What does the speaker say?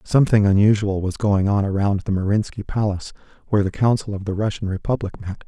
Something unusual was going on around the Mariinsky Palace, where the Council of the Russian Republic met.